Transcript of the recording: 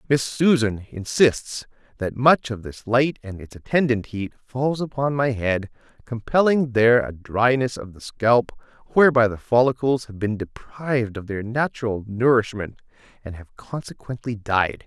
Miss Susan insists that much of this light and its attendant heat falls upon my head, compelling there a dryness of the scalp, whereby the follicles have been deprived of their natural nourishment, and have consequently died.